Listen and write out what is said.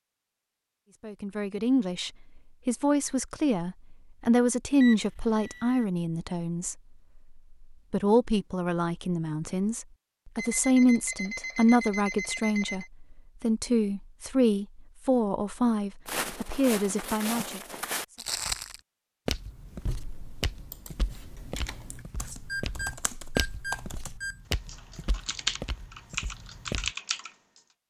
He spoke in very good English. His voice was clear, and there was a tinge of polite irony in the tones. "But all people are alike in the mountains." At the same instant, another ragged stranger, then 2, 3, 4, or 5, appeared as if by magic.